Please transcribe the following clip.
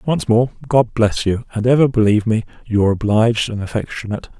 Once more, God bless you, and ever believe me, your obliged and affectionate